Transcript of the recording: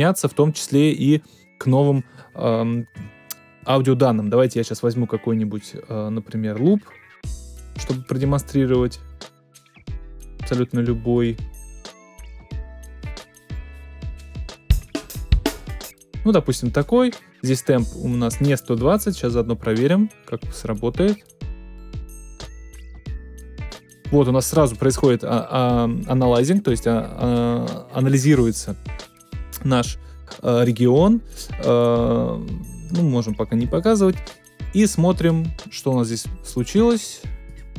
в том числе и к новым аудиоданным. Давайте я сейчас возьму какой-нибудь, например, луп, чтобы продемонстрировать абсолютно любой. Ну, допустим, такой. Здесь темп у нас не 120. Сейчас заодно проверим, как сработает. Вот у нас сразу происходит анализинг, то есть анализируется наш регион. Ну, можем пока не показывать. И смотрим, что у нас здесь случилось.